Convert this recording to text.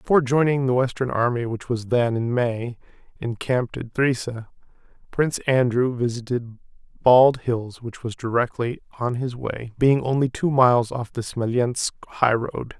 Before joining the Western Army, which was then in May, encamped at Drissa, Prince Andrew visited Bald Hills, which was directly on his way, being only 2 miles off the Smolensk high road.